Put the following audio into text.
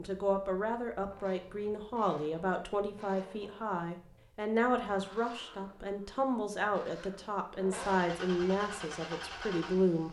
to go up a rather upright green holly about 25 feet high, and now it has rushed up and tumbles out at the top and sides in masses of its pretty bloom.